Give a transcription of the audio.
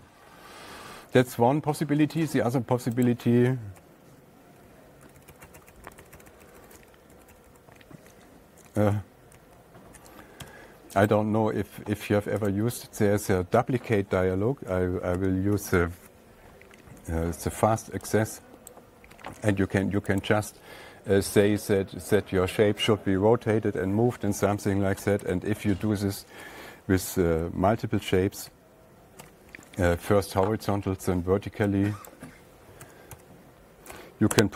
That's one possibility. The other possibility I don't know if you have ever used, there's a duplicate dialog. I will use the fast access, and you can just say that your shape should be rotated and moved and something like that. And if you do this with multiple shapes, first horizontal, then vertically, you can